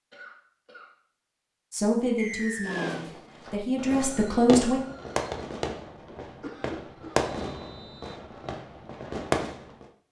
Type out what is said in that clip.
so vivid to his mind that he addressed the closed window.